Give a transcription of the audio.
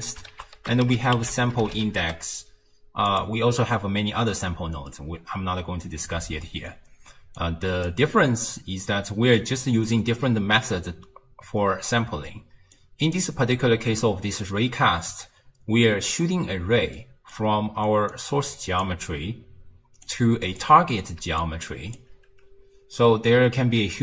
and then we have sample index. We also have many other sample nodes. I'm not going to discuss it here. The difference is that we're just using different methods for sampling. In this particular case of this raycast, we are shooting a ray from our source geometry to a target geometry. So there can be a